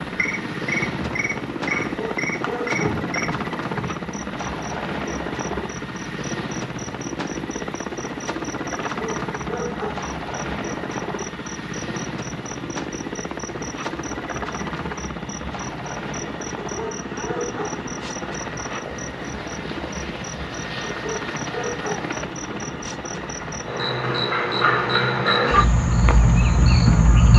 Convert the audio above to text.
(no speech)